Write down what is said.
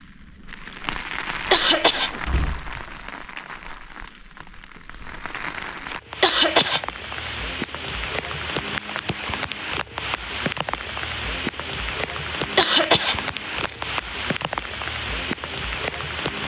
(no speech)